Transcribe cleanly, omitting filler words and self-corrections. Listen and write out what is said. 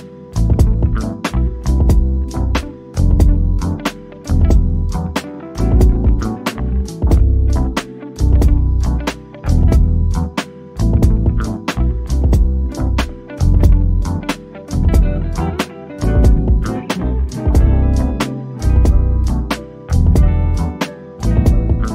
(no speech)